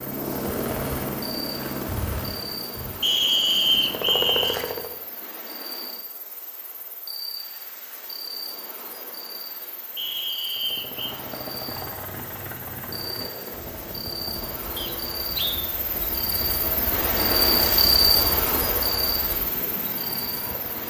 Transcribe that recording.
(no speech)